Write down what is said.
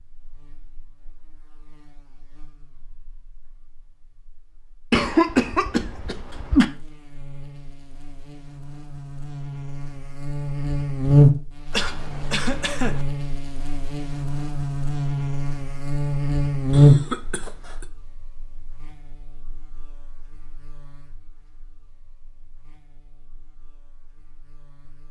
(no speech)